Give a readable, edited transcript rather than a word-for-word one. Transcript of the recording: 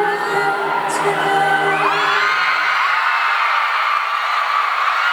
(no speech)